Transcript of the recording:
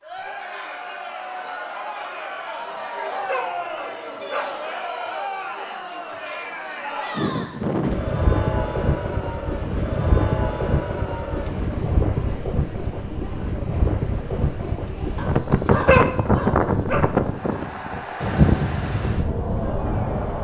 (no speech)